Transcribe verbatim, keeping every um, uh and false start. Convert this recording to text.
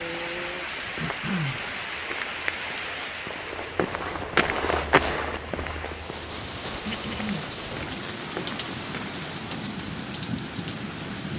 (no speech)